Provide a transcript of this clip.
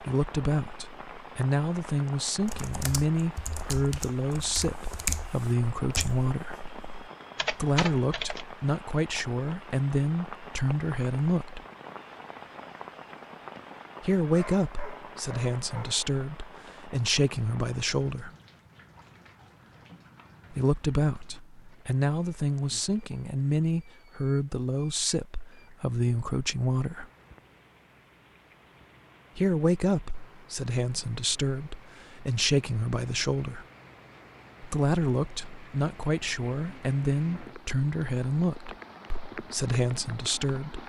He looked about, and now the thing was sinking, and Minnie heard the low sip of the encroaching water. The latter looked, not quite sure, and then turned her head and looked. "Here, wake up," said Hansen, disturbed, and shaking her by the shoulder. He looked about, and now the thing was sinking, and Minnie heard the low sip of the encroaching water. "Here, wake up," said Hansen, disturbed, and shaking her by the shoulder. The latter looked, not quite sure, and then turned her head and looked, said Hansen, disturbed,